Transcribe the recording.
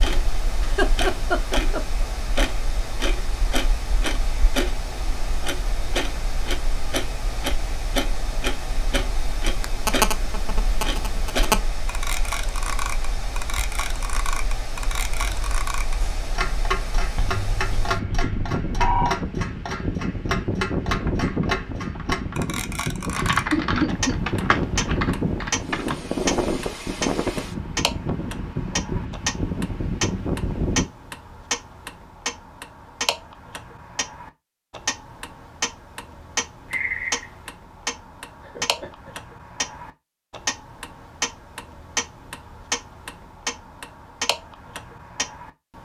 (no speech)